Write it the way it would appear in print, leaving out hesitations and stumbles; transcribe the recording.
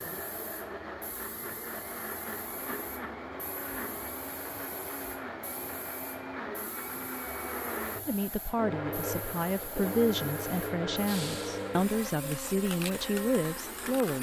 To meet the party with a supply of provisions and fresh animals. Founders of the city in which he lives, Lowell,